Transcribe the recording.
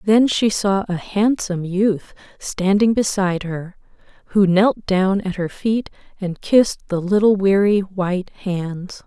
Then she saw a handsome youth standing beside her, who knelt down at her feet and kissed the little weary white hands.